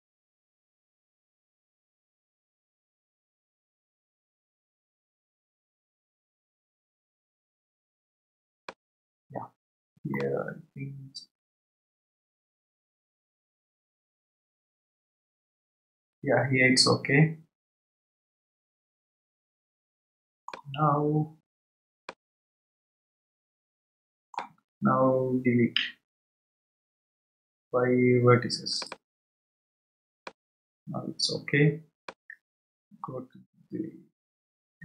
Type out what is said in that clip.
Yeah, here I think yeah, here it's okay. Now delete by vertices. Now it's okay. Go to the